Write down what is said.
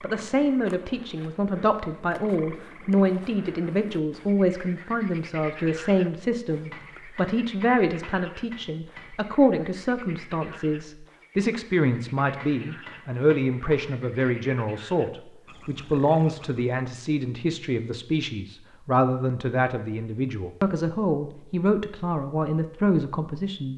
But the same mode of teaching was not adopted by all, nor indeed did individuals always confine themselves to the same system, but each varied his plan of teaching according to circumstances. This experience might be an early impression of a very general sort, which belongs to the antecedent history of the species, rather than to that of the individual. As a whole, he wrote to Clara while in the throes of composition.